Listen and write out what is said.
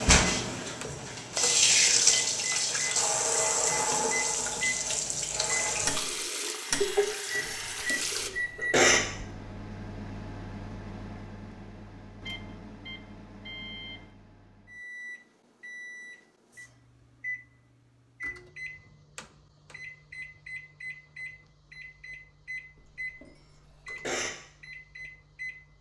(no speech)